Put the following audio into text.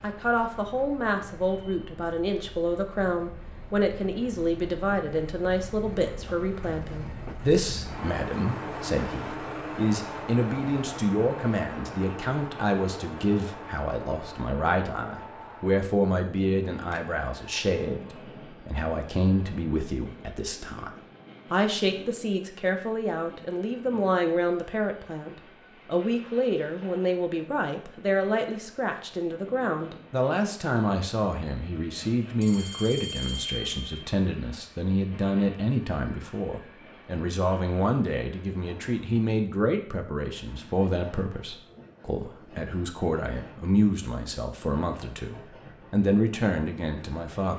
I cut off the whole mass of old root about an inch below the crown, when it can easily be divided into nice little bits for replanting. This, madam, said he, is in obedience to your command the account I was to give how I lost my right eye, wherefore my beard and eyebrows are shaved, and how I came to be with you at this time. I shake the seeds carefully out and leave them lying round the parent plant. A week later, when they will be ripe, they are lightly scratched into the ground. The last time I saw him, he received me with greater demonstrations of tenderness than he had done at any time before, and resolving one day to give me a treat, he made great preparations for that purpose, at whose court I amused myself for a month or two, and then returned again to my father.